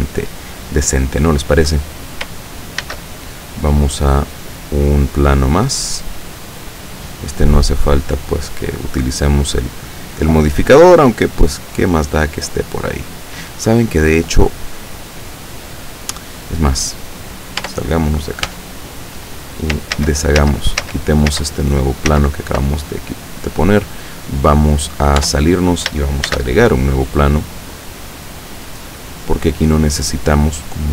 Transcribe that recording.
decente, ¿no les parece? Vamos a un plano más. No hace falta pues que utilicemos el modificador, aunque pues qué más da que esté por ahí. Saben que de hecho, es más, salgámonos de acá y deshagamos, quitemos este nuevo plano que acabamos de poner. Vamos a salirnos y vamos a agregar un nuevo plano, porque aquí no necesitamos, como